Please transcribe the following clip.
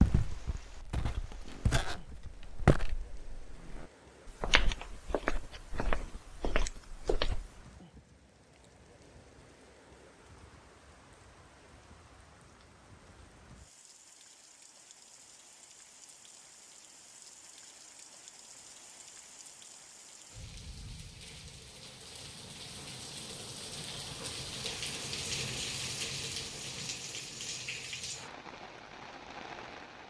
(no speech)